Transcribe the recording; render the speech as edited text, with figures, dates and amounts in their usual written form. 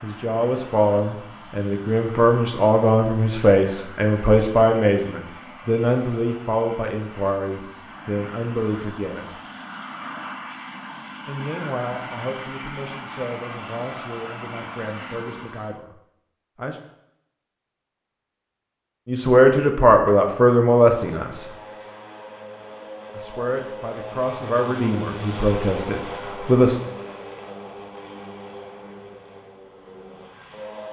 His jaw was fallen, and the grim firmness all gone from his face, and replaced by amazement, then unbelief followed by inquiry, then unbelief again. In the meanwhile, I hope to be permission to serve as a volunteer under my friend Fergus McIver. You swear to depart without further molesting us. I swear it by the cross of our Redeemer, he protested. With us.